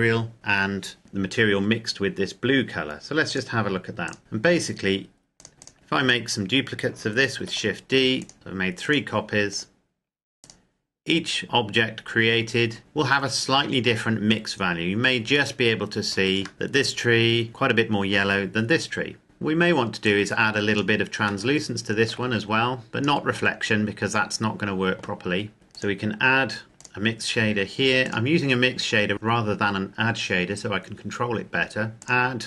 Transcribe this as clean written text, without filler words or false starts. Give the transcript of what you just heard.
and the material mixed with this blue colour. So let's just have a look at that. And basically, if I make some duplicates of this with Shift D, I've made 3 copies. Each object created will have a slightly different mix value. You may just be able to see that this tree quite a bit more yellow than this tree. What we may want to do is add a little bit of translucence to this one as well, but not reflection, because that's not going to work properly. So we can add a mix shader here. I'm using a mix shader rather than an add shader so I can control it better. Add